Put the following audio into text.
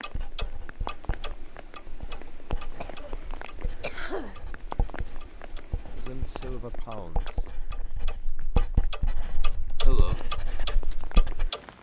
Silver pounds. Hello.